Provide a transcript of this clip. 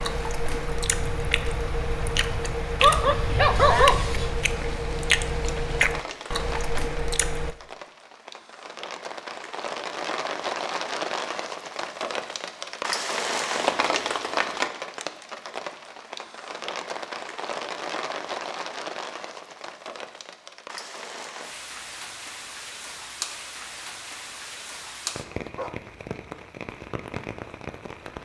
(no speech)